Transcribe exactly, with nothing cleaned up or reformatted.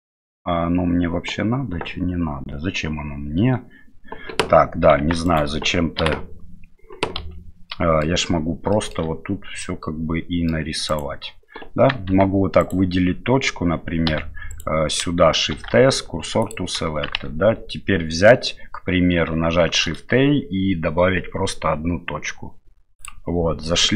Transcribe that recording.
А оно мне вообще надо, что не надо? Зачем оно мне? Так, да, не знаю, зачем-то. Я ж могу просто вот тут все как бы и нарисовать. Да? Могу вот так выделить точку, например, сюда Shift-S, курсор to Selected. Да? Теперь взять, к примеру, нажать Shift-A и добавить просто одну точку. Вот, зашли.